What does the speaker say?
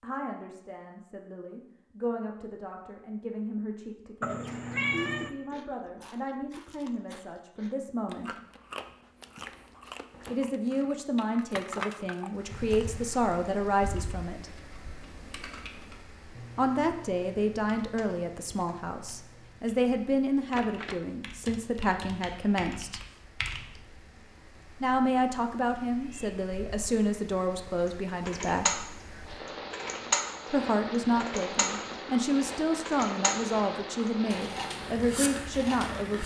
"I understand," said Lily, going up to the doctor and giving him her cheek to kiss. "He is to be my brother, and I mean to claim him as such from this moment." It is the view which the mind takes of a thing which creates the sorrow that arises from it. On that day they dined early at the small house, as they had been in the habit of doing since the packing had commenced. "Now may I talk about him?" said Lily, as soon as the door was closed behind his back. Her heart was not broken, and she was still strong in that resolve which she had made, that her grief should not overpower